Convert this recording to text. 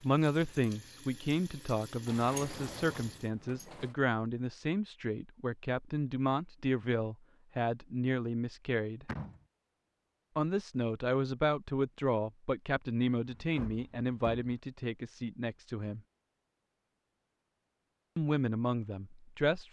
Among other things, we came to talk of the Nautilus's circumstances aground in the same strait where Captain Dumont d'Urville had nearly miscarried. On this note I was about to withdraw, but Captain Nemo detained me and invited me to take a seat next to him. Some women among them, dressed